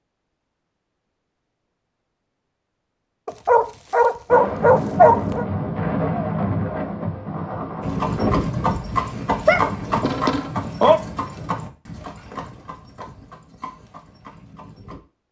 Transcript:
(no speech)